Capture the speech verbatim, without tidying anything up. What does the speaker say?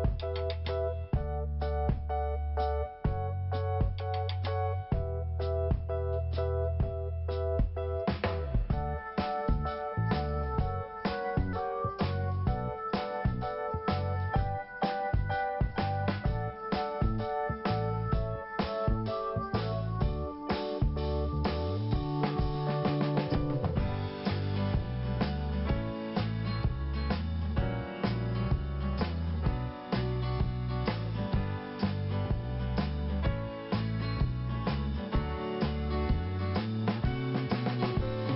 (no speech)